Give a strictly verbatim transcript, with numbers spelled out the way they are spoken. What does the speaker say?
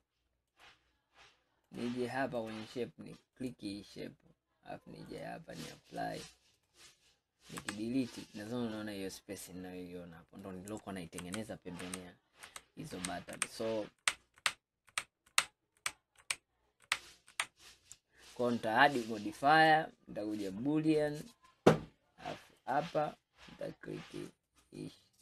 Nije hapa kwenye shape, ni click hii shape, alafu nije hapa ni apply. Nikidelete nadhani unaona hiyo space ninayoiona hapo, ndo nilikuwa naitengeneza pembeni ya hizo button. So kwa nita add modifier, nitakuja boolean, alafu hapa nita click hii